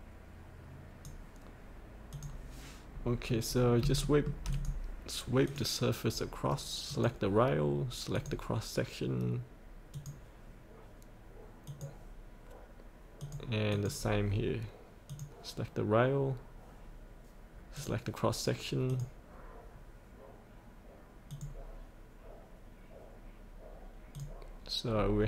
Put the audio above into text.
Okay, so just sweep the surface across, select the rail, select the cross section, and the same here. Select the rail, select the cross section, so we